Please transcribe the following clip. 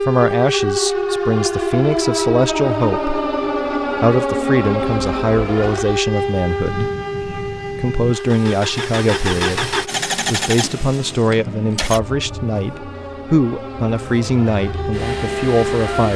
From our ashes springs the phoenix of celestial hope. Out of the freedom comes a higher realization of manhood. Composed during the Ashikaga period, it was based upon the story of an impoverished knight who, on a freezing night and lack of fuel for a fire,